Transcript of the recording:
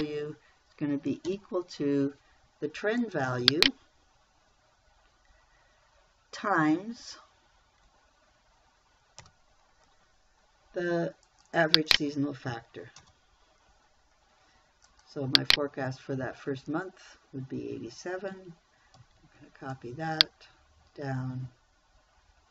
value is going to be equal to the trend value times the average seasonal factor. So my forecast for that first month would be 87. I'm going to copy that down